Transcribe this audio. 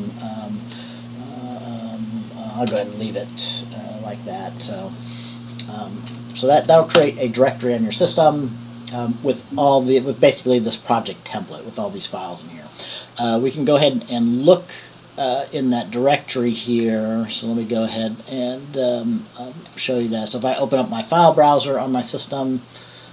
I'll go ahead and leave it like that. So that'll create a directory on your system with basically this project template with all these files in here. We can go ahead and look in that directory here. So let me go ahead and show you that. So if I open up my file browser on my system,